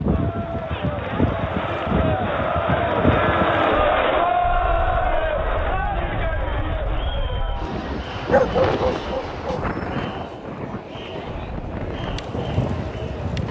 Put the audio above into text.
(no speech)